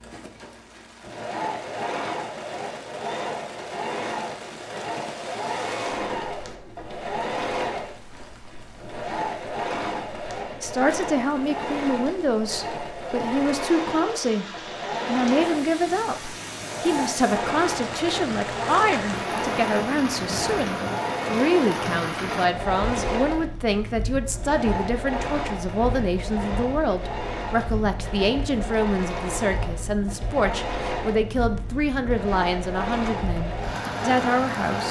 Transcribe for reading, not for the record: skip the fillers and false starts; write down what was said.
He started to help me clean the windows, but he was too clumsy, and I made him give it up. He must have a constitution like iron to get around so soon. Really, Count, replied Franz, one would think that you had studied the different tortures of all the nations of the world. Recollect the ancient Romans of the circus and the sport where they killed 300 lions and 100 men. Is at our house.